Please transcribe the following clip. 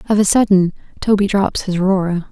Of a sudden, Toby drops his Aurora.